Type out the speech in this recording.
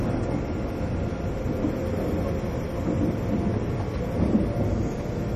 (no speech)